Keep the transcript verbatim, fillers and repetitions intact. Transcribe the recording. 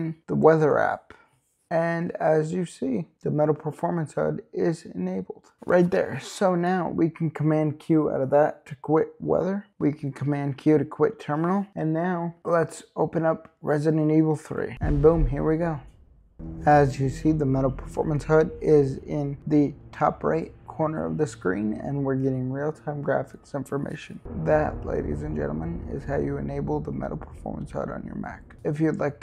the weather app. And as you see, the Metal Performance H U D is enabled right there. So now we can Command Q out of that to quit weather. We can Command Q to quit terminal. And now let's open up Resident Evil three. And boom, here we go. As you see, the Metal Performance H U D is in the top right corner of the screen, and we're getting real-time graphics information. That, ladies and gentlemen, is how you enable the Metal Performance H U D on your Mac. If you'd like